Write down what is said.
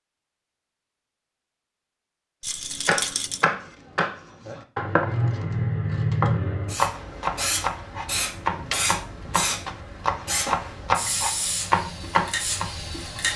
(no speech)